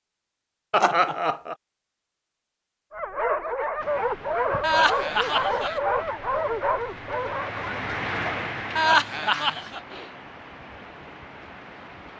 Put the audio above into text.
(no speech)